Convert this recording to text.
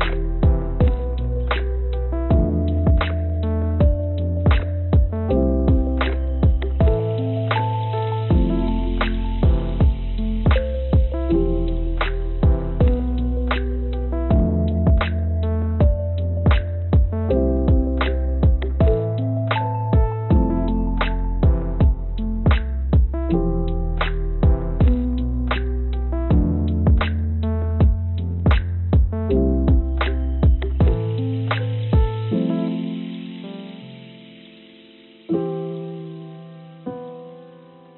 (no speech)